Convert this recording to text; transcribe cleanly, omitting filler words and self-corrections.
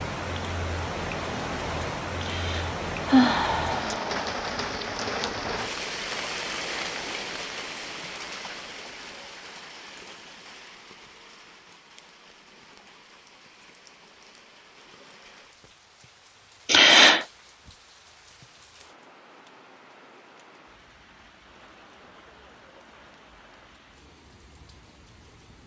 (no speech)